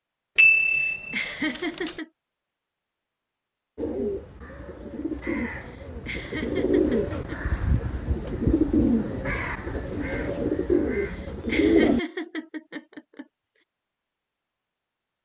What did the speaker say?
(no speech)